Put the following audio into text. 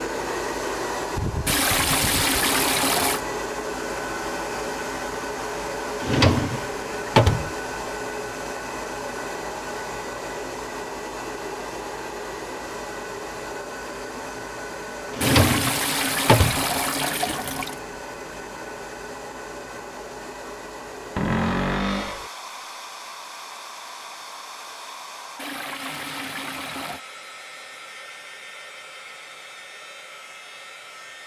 (no speech)